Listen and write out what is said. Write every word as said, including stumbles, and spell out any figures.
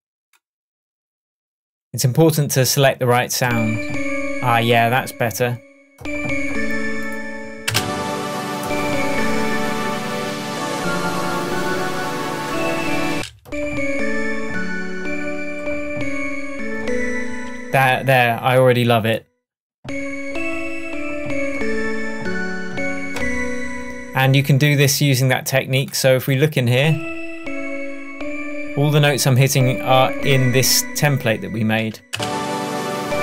It's important to select the right sound. Ah, yeah, that's better. There, there, I already love it. And you can do this using that technique. So if we look in here, all the notes I'm hitting are in this template that we made.